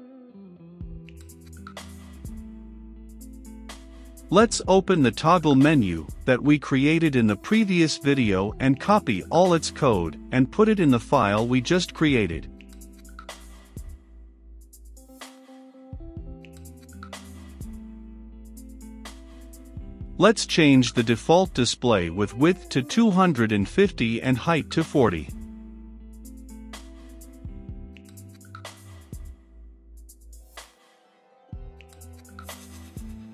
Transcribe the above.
Let's open the toggle menu that we created in the previous video and copy all its code and put it in the file we just created. Let's change the default display with width to 250 and height to 40.